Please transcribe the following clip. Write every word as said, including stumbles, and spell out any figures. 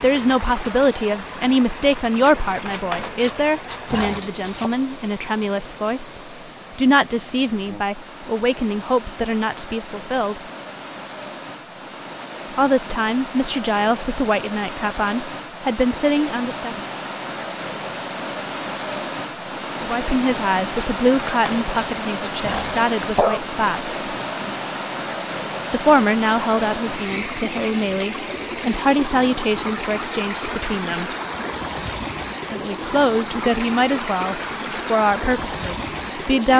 There is no possibility of any mistake on your part, my boy, is there?" demanded the gentleman, in a tremulous voice. "Do not deceive me by awakening hopes that are not to be fulfilled." All this time Mister Giles, with the white nightcap on, had been sitting on the step, wiping his eyes with a blue cotton pocket handkerchief dotted with white spots. The former now held out his hand to Harry Maylie, and hearty salutations were exchanged between them. "We closed that he might as well, for our purposes, speed down